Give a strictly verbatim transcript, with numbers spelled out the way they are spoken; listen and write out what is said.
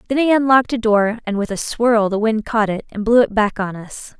Then he unlocked a door, and with a swirl the wind caught it and blew it back on us.